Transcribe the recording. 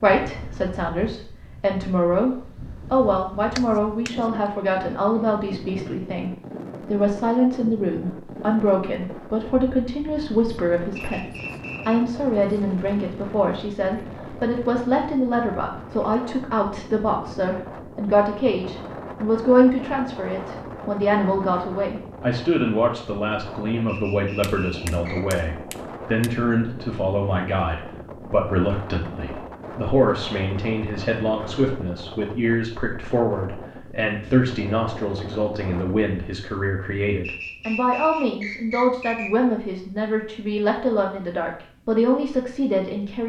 "Right," said Saunders. "And tomorrow?" "Oh well, by tomorrow we shall have forgotten all about this beastly thing." There was silence in the room, unbroken but for the continuous whisper of his pen. "I am sorry I didn't bring it before," she said, "but it was left in the letter box, so I took out the box, sir, and got a cage, and was going to transfer it, when the animal got away." I stood and watched the last gleam of the white leopardess melt away, then turned to follow my guide, but reluctantly. The horse maintained his headlong swiftness, with ears pricked forward, and thirsty nostrils exulting in the wind his career created. "And by all means indulge that whim of his never to be left alone in the dark." But he only succeeded in carrying